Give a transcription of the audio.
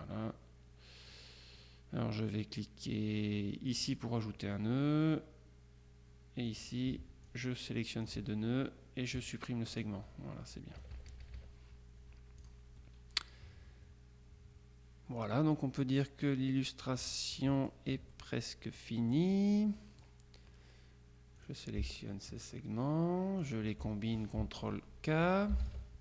Voilà. Alors je vais cliquer ici pour ajouter un nœud. Et ici, je sélectionne ces deux nœuds et je supprime le segment. Voilà, c'est bien. Voilà, donc on peut dire que l'illustration est presque finie. Je sélectionne ces segments, je les combine, CTRL K.